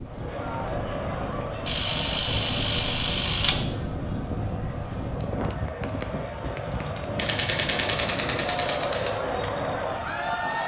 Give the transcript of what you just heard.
(no speech)